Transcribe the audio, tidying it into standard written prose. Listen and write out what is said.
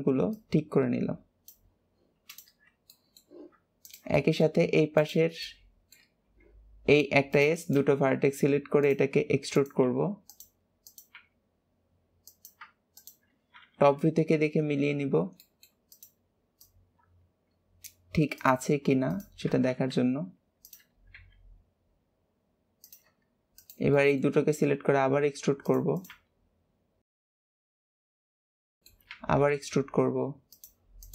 গুলো ঠিক করে নিলাম। একই সাথে এই পাশের এই একটা এস দুটো ভার্টেক্স সিলেক্ট করে এটাকে এক্সট্রুড করব। টপ ভিউ থেকে দেখে মিলিয়ে নিব ঠিক আছে কিনা সেটা দেখার জন্য। এবার এই দুটোকে সিলেক্ট করে আবার এক্সট্রুড করব, আবার এক্সট্রুড করব,